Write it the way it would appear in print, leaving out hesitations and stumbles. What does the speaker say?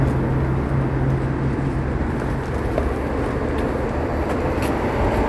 (no speech)